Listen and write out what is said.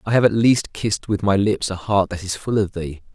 I have at least kissed with my lips a heart that is full of thee.